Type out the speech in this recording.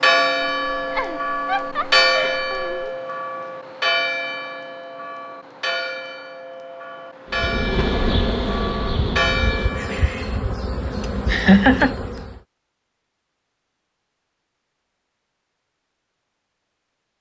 (no speech)